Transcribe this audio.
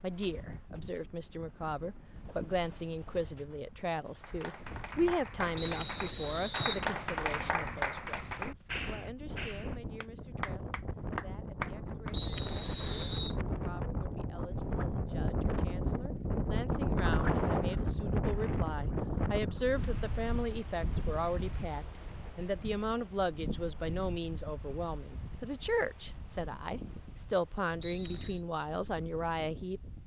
"My dear," observed Mr. Micawber, but glancing inquisitively at Traddles too, "we have time enough before us for the consideration of those questions. Do I understand, my dear Mr. Traddles, that at the expiration of next year Mr. Micawber would be eligible as a judge or chancellor?" Glancing round as I made a suitable reply, I observed that the family effects were already packed, and that the amount of luggage was by no means overwhelming. "But the church?" said I, still pondering between whiles on Uriah Heep.